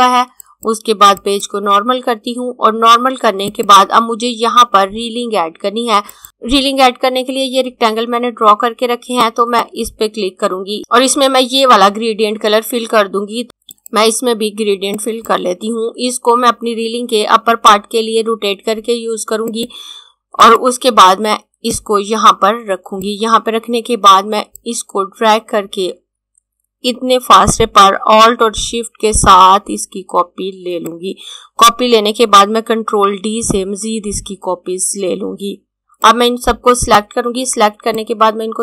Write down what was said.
है। उसके बाद पेज को नॉर्मल करती हूँ और नॉर्मल करने के बाद अब मुझे यहाँ पर रीलिंग ऐड करनी है। रीलिंग ऐड करने के लिए ये रेक्टेंगल मैंने ड्रॉ करके रखे हैं, तो मैं इस पे क्लिक करूंगी और इसमें मैं ये वाला ग्रेडियंट कलर फिल कर दूंगी। मैं इसमें भी ग्रेडियंट फिल कर लेती हूँ। इसको मैं अपनी रीलिंग के अपर पार्ट के लिए रोटेट करके यूज करूंगी और उसके बाद मैं इसको यहाँ पर रखूंगी। यहाँ पे रखने के बाद मैं इसको ड्रैग करके इतने फासले पर ऑल्ट और शिफ्ट के साथ इसकी कॉपी ले लूंगी। कॉपी लेने के बाद मैं कंट्रोल डी से मजीद इसकी कॉपीज ले लूंगी। अब मैं इन सबको सिलेक्ट करूंगी। सिलेक्ट करने के बाद मैं इनको